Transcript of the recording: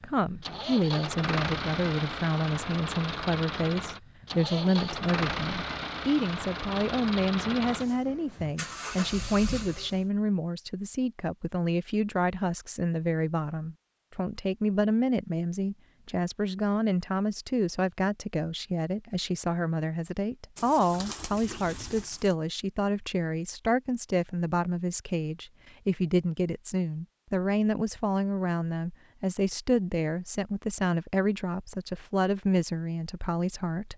Come, you know something of her brother would have frowned on his handsome, clever face. There's a limit to everything." "Eating," said Polly. "Oh, Mamsie hasn't had anything," and she pointed with shame and remorse to the seed cup with only a few dried husks in the very bottom. "'Twon't take me but a minute, Mamsie. Jasper's gone, and Thomas too, so I've got to go," she added, as she saw her mother hesitate. "All!" Polly's heart stood still as she thought of Jerry, stark and stiff in the bottom of his cage, if he didn't get it soon. The rain that was falling around them as they stood there sent with the sound of every drop such a flood of misery into Polly's heart.